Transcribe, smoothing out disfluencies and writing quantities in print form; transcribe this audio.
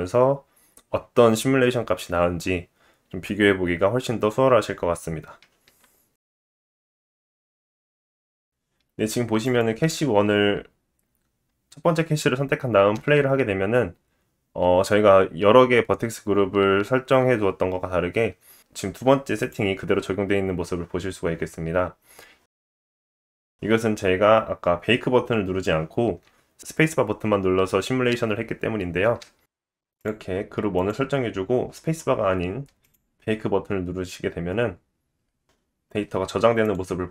그래서 어떤 시뮬레이션 값이 나은지 좀 비교해 보기가 훨씬 더 수월하실 것 같습니다. 네, 지금 보시면은 캐시 1을 첫 번째 캐시를 선택한 다음 플레이를 하게 되면은 저희가 여러 개의 버텍스 그룹을 설정해 두었던 것과 다르게 지금 두 번째 세팅이 그대로 적용되어 있는 모습을 보실 수가 있겠습니다. 이것은 제가 아까 베이크 버튼을 누르지 않고 스페이스바 버튼만 눌러서 시뮬레이션을 했기 때문인데요. 이렇게 그룹 1을 설정해주고 스페이스바가 아닌 베이크 버튼을 누르시게 되면은 데이터가 저장되는 모습을